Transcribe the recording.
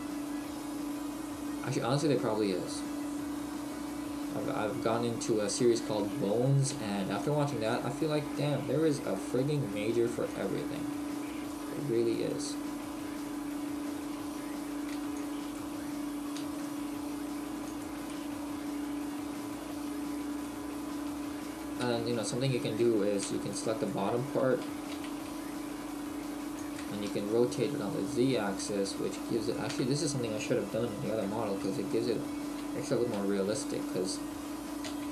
Actually, honestly, there probably is. I've gone into a series called Bones, and after watching that, I feel like, damn, there is a frigging major for everything. It really is. And, you know, something you can do is you can select the bottom part, and you can rotate it on the Z-axis, which gives it, actually this is something I should have done in the other model, because it gives it, makes it a little more realistic, because